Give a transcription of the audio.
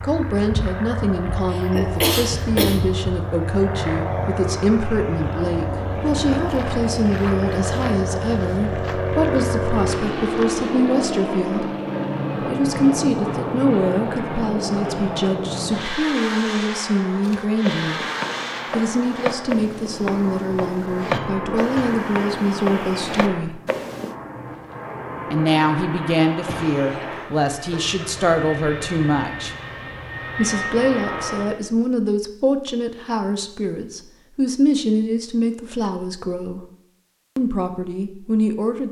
Cold Branch had nothing in common with the frisky ambition of Okochi with its impertinent lake. While she held her place in the world as high as ever, what was the prospect before Sydney Westerfield? It was conceded that nowhere could Palisades be judged superior in real scenery and grandeur. It is needless to make this long letter longer by dwelling on the girl's miserable story. And now he began to fear lest he should startle her too much. Mrs. Blaylock saw it as one of those fortunate higher spirits whose mission it is to make the flowers grow. On property, when he ordered